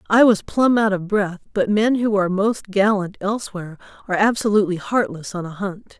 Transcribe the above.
I was plumb out of breath, but men who are most gallant elsewhere are absolutely heartless on a hunt.